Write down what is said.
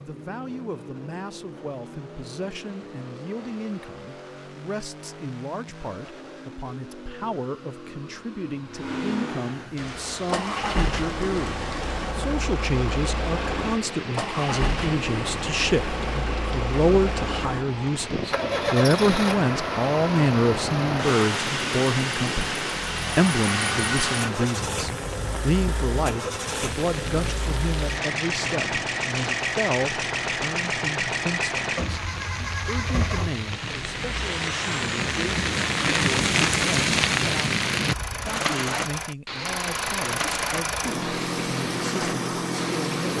The value of the mass of wealth in possession and yielding income rests in large part upon its power of contributing to income in some future period. Social changes are constantly causing agents to shift from lower to higher uses. Wherever he went, all manner of singing birds bore him company, emblems of the whistling breezes. Fleeing for life, the blood gushed from him at every step, and as it fell, turned into flintstones. Urgent demand for special machinery factories making allied products of food and the system still